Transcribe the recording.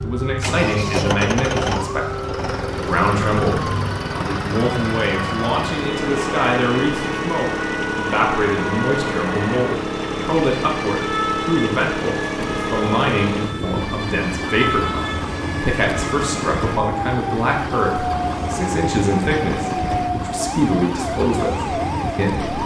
It was an exciting and a magnificent spectacle. The ground trembled. The molten waves launching into the sky their wreaths of smoke, evaporated the moisture of the mold, hurled it upward through the vent hole, the lining in the form of dense vapor cloud. Pickaxe first struck upon a kind of black earth, 6 inches in thickness, which was speedily disposed of. Again,